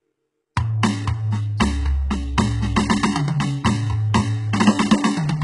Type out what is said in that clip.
(no speech)